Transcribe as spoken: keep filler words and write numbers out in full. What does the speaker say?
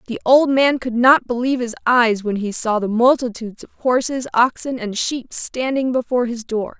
The old man could not believe his eyes when he saw the multitudes of horses, oxen, and sheep standing before his door.